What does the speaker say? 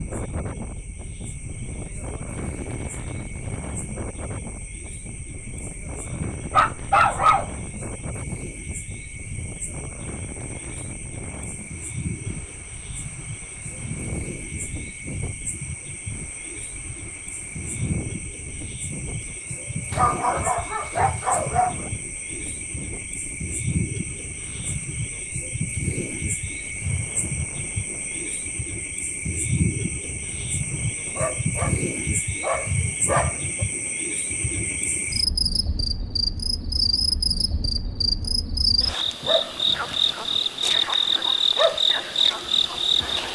(no speech)